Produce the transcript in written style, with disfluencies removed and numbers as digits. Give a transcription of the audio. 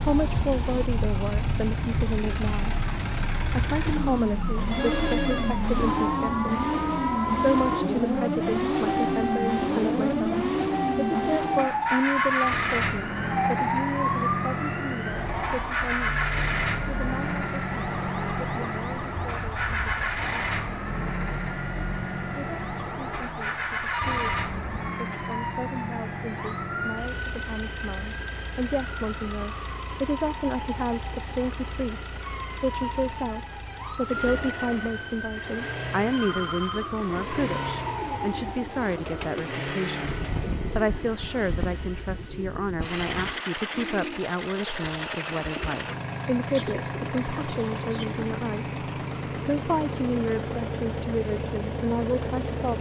How much more worthy they were than the people who live now. I find it harmlessly this retrospective enthusiasm, so much to the prejudice of my contemporaries and of myself. Is it therefore any the less fortunate that the union of a Coventry leader, such as our niece, with a man like this one, should be a moral disorder in his expression and communication? Would it be simply because of curiosity that one seldom delves into the smile of an honest man? And yet, monseigneur, it is often at the hands of saintly priests, such as yourself, that the guilty find most indulgence. I am neither whimsical nor prudish, and should be sorry to get that reputation. But I feel sure that I can trust to your honour when I ask you to keep up the outward appearance of wedded life. In the goodness, the compassion which I read in your eyes, confide to me your objections to religion, and I will try to solve